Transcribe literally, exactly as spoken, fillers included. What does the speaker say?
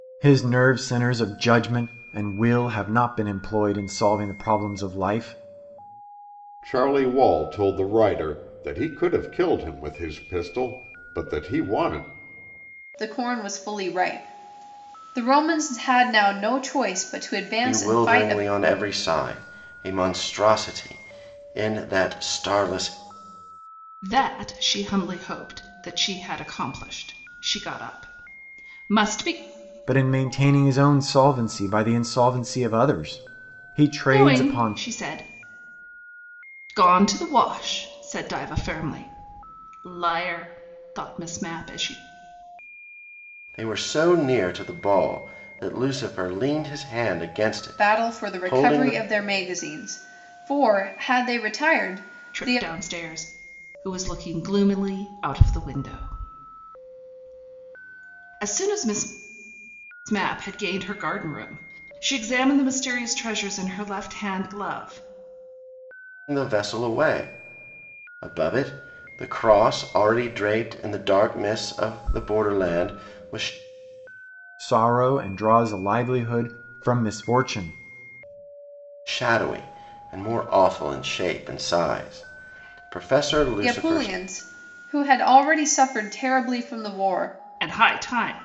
His nerve centers of judgment and will have not been employed in solving the problems of life. Charlie Wall told the writer that he could have killed him with his pistol, but that he wanted. The corn was fully ripe. The Romans had now no choice but to advance and fight. Bewilderingly on every side, a monstrosity in that starless... That she humbly hoped that she had accomplished. She got up. Must be... But in maintaining his own solvency by the insolvency of others, he trades Going, upon... she said. Gone to the wash, said Diva firmly. Liar, thought Miss Mapp as she... They were so near to the ball that Lucifer leaned his hand against it. Battle for the recovery the... of their magazines. For, had they retired... Tripped the... downstairs, who was looking gloomily out of the window. As soon as Miss Mapp had gained her garden room, she examined the mysterious treasures in her left-hand glove. The vessel away. Above it, the cross, already draped in the dark mists of the borderland, was sh- sorrow and draws a livelihood from misfortune. Shadowy and more awful in shape and size. Professor Lucifer... The Apulians, who had already suffered terribly from the war, and high time